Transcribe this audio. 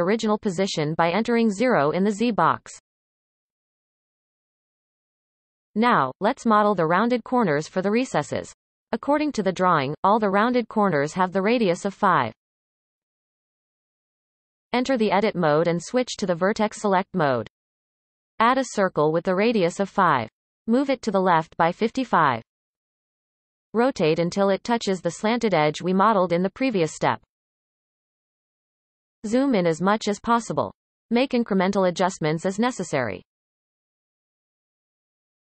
original position by entering 0 in the Z box. Now, let's model the rounded corners for the recesses. According to the drawing, all the rounded corners have the radius of 5. Enter the Edit mode and switch to the Vertex Select mode. Add a circle with the radius of 5. Move it to the left by 55. Rotate until it touches the slanted edge we modeled in the previous step. Zoom in as much as possible. Make incremental adjustments as necessary.